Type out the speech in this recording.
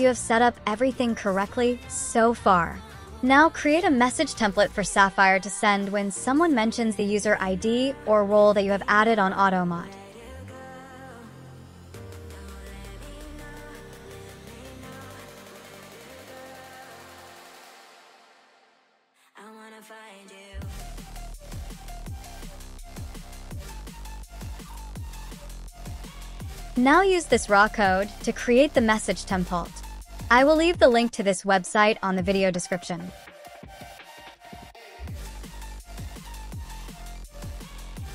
You have set up everything correctly so far. Now create a message template for Sapphire to send when someone mentions the user ID or role that you have added on Automod. Now use this raw code to create the message template. I will leave the link to this website on the video description.